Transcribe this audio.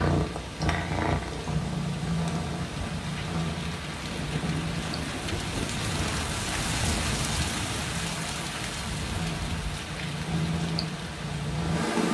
(no speech)